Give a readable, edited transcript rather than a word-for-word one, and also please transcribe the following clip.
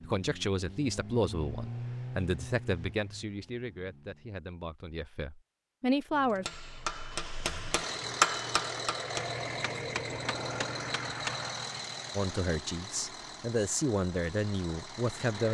The conjecture was at least a plausible one, and the detective began to seriously regret that he had embarked on the affair. Many flowers. Onto her cheeks, and as she wondered anew what kept them